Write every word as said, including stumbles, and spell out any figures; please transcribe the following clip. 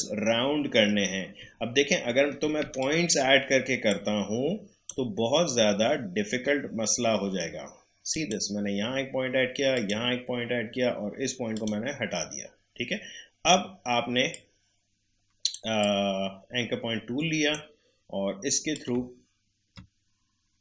Round करने हैं। अब देखें, अगर तो मैं पॉइंट्स ऐड करके करता हूँ तो बहुत ज़्यादा डिफ़िकल्ट मसला हो जाएगा। सी दिस, मैंने यहाँ एक पॉइंट ऐड किया, यहाँ एक पॉइंट ऐड किया और इस पॉइंट को मैंने हटा दिया। ठीक है, अब आपने एंकर पॉइंट टूल लिया और इसके थ्रू